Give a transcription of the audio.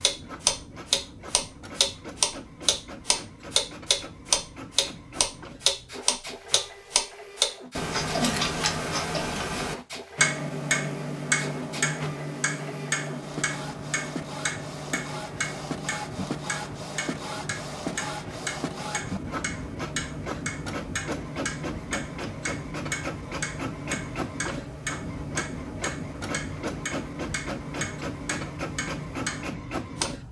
(no speech)